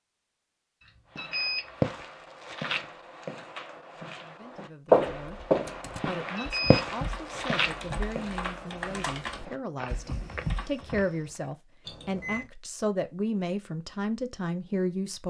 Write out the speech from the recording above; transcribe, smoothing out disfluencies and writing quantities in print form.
Of the floor, but it must be also said that the very name from the lady paralyzed him. Take care of yourself, and act so that we may from time to time hear you spoken.